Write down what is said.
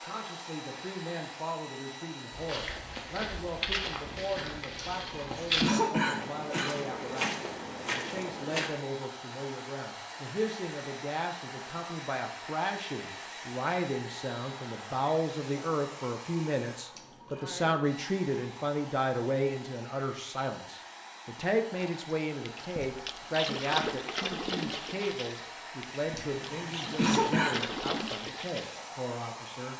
Cautiously, the three men followed the retreating horse, Laswell creeping before him with Clapthorpe holding the horse's violet-ray apparatus. The chase led them over familiar ground. The hissing of the gas was accompanied by a thrashing, writhing sound from the bowels of the earth for a few minutes, but the sound retreated and finally died away into an utter silence. The tank made its way into the cave, dragging after it two huge cables which led to an engine-driven generator outside the cave. Corps officer